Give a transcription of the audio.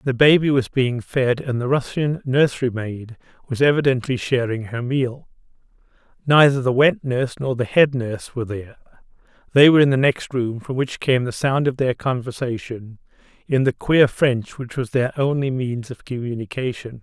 The baby was being fed and the Russian nursery maid was evidently sharing her meal. Neither the wet nurse nor the head nurse were there. They were in the next room, from which came the sound of their conversation, in the queer French which was their only means of communication.